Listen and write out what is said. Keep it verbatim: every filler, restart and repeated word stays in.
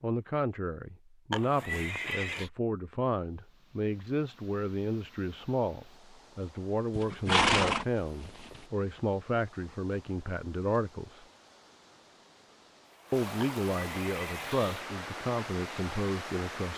On the contrary, monopolies, as before defined, may exist where the industry is small, as the waterworks in a small town, or a small factory for making patented articles. The old legal idea of a trust is the confidence imposed in a trust